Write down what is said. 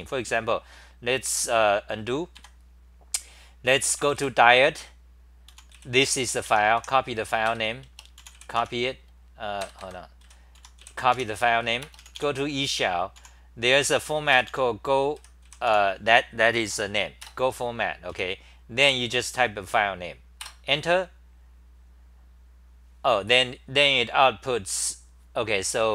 For example, let's undo. Let's go to diet. This is the file. Copy the file name. Copy it. Hold on. Copy the file name. Go to eShell. There's a format called go. That is the name. Go format. Okay. Then you just type the file name. Enter. Oh, then it outputs. Okay, so